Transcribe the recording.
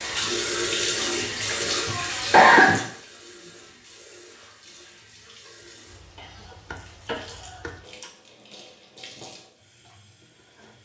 (no speech)